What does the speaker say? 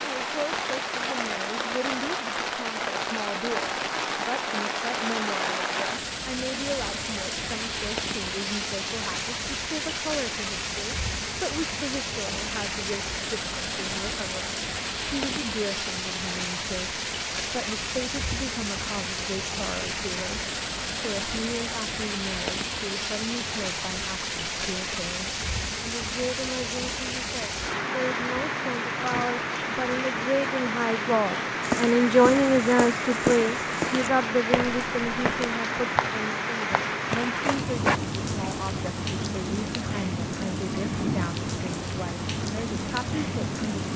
will close first of the marriage would indeed count a small duel, but in a set memorial of this, I may be allowed to note some first changes in social habits which give a color to history, but which the historian has the risk of difficulty in recovering. He was a dear friend of Henry VI, but was fated to become a cause of great sorrow to her, for a few years after the marriage he was suddenly killed by an accident to her parents, and is great in my drinking effect. There is no point of power, but in the great and high God, and in joining his hands to pray, give up the ring which the magician had put in his finger. Then please possess the small object which they used to hang them as they lifted down to bring his wife. There is a copy set in the